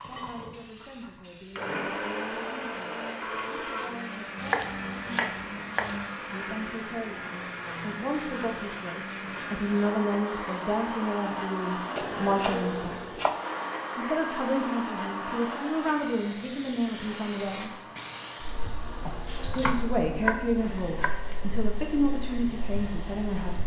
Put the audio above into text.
Thank you, Kelly. Because once we got this right, I think the Netherlands was dancing around the room, marching on spot. Instead of tugging past her, he was going around the room, taking the nail he found around, putting it away carefully in a drawer, until a fitting opportunity came for telling her how to